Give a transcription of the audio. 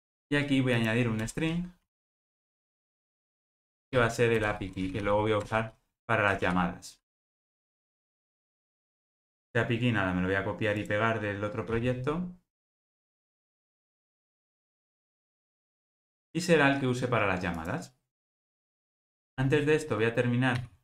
Y aquí voy a añadir un string que va a ser el API key, que luego voy a usar para las llamadas. Este API key, nada, me lo voy a copiar y pegar del otro proyecto. Y será el que use para las llamadas. Antes de esto voy a terminar